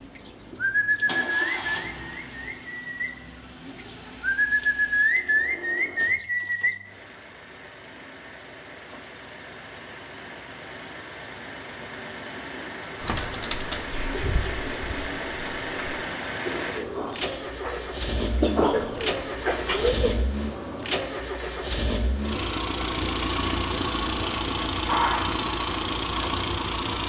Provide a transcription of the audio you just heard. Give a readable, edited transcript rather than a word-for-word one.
(no speech)